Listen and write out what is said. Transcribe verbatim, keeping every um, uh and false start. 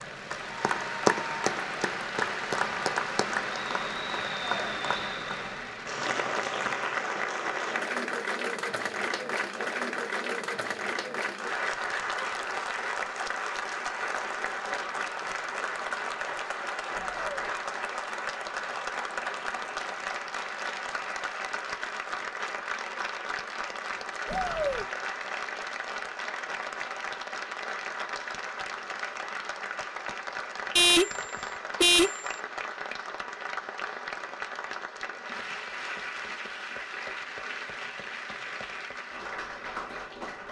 (no speech)